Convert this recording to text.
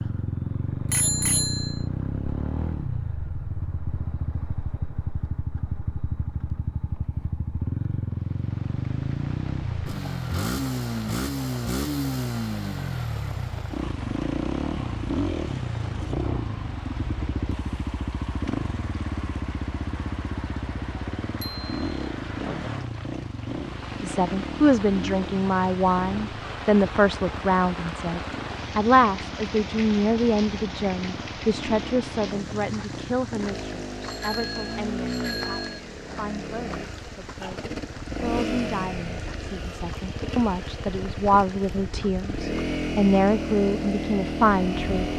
Who has been drinking my wine? Then the first looked round and said, At last, as they drew near the end of the journey, his treacherous servant threatened to kill her mistress, ever told anyone what happened. Fine clothes, said pearls and diamonds, said the second, so much that it was watered with her tears, and there it grew and became a fine tree.